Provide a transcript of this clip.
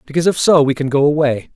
Because if so, we can go away.